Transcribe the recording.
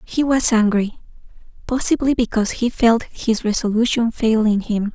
He was angry, possibly because he felt his resolution failing him.